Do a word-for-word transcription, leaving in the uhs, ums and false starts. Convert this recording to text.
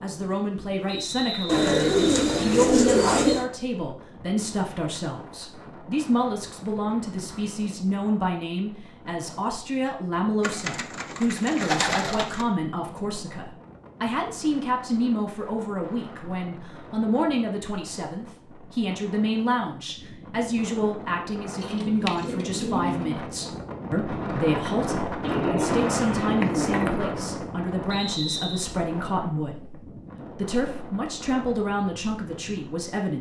As the Roman playwright Seneca recorded, we opened them right at our table, then stuffed ourselves. These mollusks belong to the species known by name as Ostrea lamellosa, whose members are quite common off Corsica. I hadn't seen Captain Nemo for over a week when, on the morning of the twenty-seventh, he entered the main lounge, as usual acting as if he'd been gone for just five minutes. They had halted and stayed some time in the same place, under the branches of a spreading cottonwood. The turf, much trampled around the trunk of the tree, was evident